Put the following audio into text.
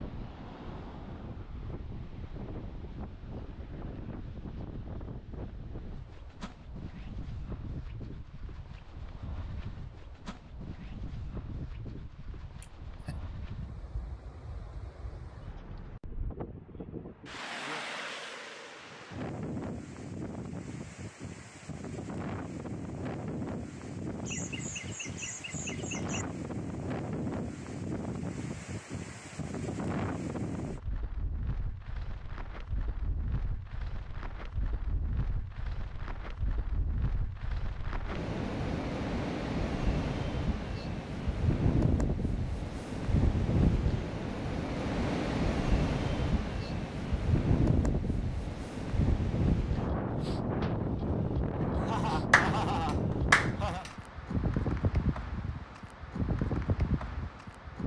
(no speech)